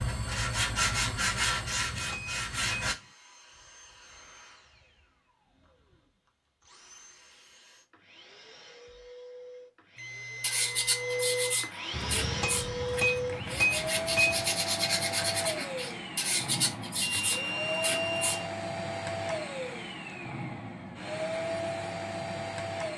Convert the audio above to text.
(no speech)